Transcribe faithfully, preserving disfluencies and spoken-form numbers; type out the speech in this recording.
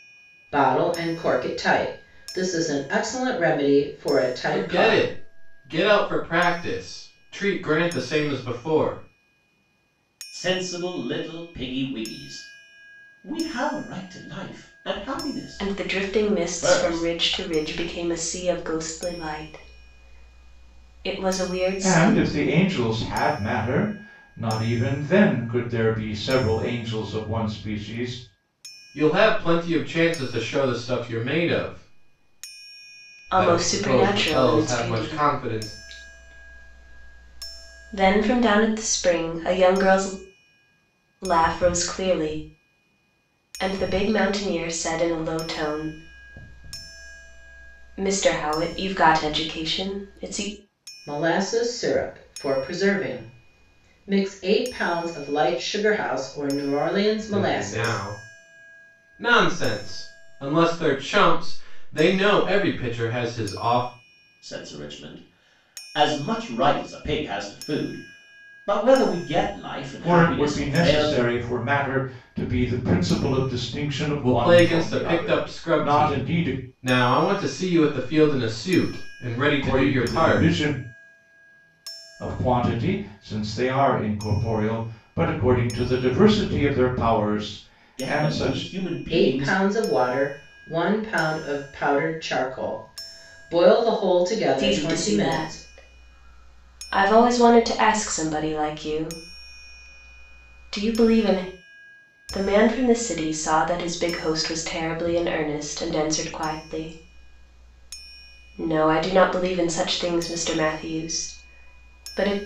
Bottle and cork it tight. This is an excellent remedy for a tight cough. Forget it. Get out for practice. Treat Grant the same as before. Sensible little piggy wiggies. We have a right to life and happiness. And the drifting mists First. from ridge to ridge became a sea of ghostly light. It was a weird scene. And if the angels had matter, not even then could there be several angels of one species. You'll have plenty of chances to show the stuff you're made of. Almost supernatural in its beauty. Much confidence. Then from down at the spring, a young girl's laugh rose clearly, and the big mountaineer said in a low tone, "Mister Howitt, you've got education. It's e molasses syrup for preserving. Mix eight pounds of light sugar house or New Orleans molasses." Now. Nonsense. Unless they're chumps, they know every pitcher has his off, said Sir Richmond. As much right as a pig has to food, but whether we get life and or happiness it would be necessary for matter to be the principle of distinction of we'll one play against a picked up scrub not team. Indeed. Now I want to see you at the field in a suit and ready to do your part. Division of quantity, since they are incorporeal, but according to the diversity of their powers yeah, and such human beings. Eight pounds of water, one pound of powdered charcoal. Boil the whole together in twenty minutes. I've always wanted to ask somebody like you. Do you believe in it? The man from the city saw that his big host was terribly in earnest and answered quietly, "No, I do not believe in such things, Mister Matthews. But if